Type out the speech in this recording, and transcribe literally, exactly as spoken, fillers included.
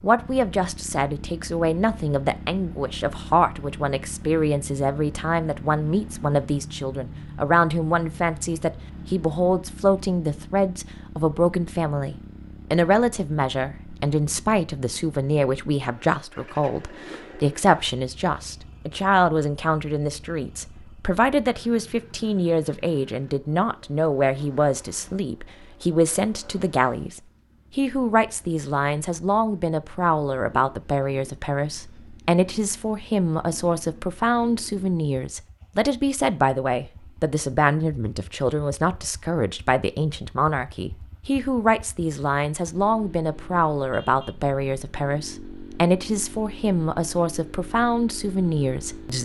What we have just said takes away nothing of the anguish of heart which one experiences every time that one meets one of these children, around whom one fancies that he beholds floating the threads of a broken family. In a relative measure, and in spite of the souvenir which we have just recalled, the exception is just. A child was encountered in the streets. Provided that he was fifteen years of age and did not know where he was to sleep, he was sent to the galleys. He who writes these lines has long been a prowler about the barriers of Paris, and it is for him a source of profound souvenirs. Let it be said, by the way, that this abandonment of children was not discouraged by the ancient monarchy. He who writes these lines has long been a prowler about the barriers of Paris, and it is for him a source of profound souvenirs.